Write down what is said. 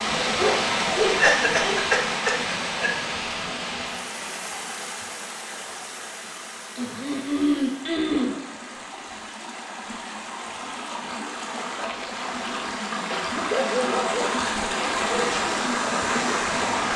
(no speech)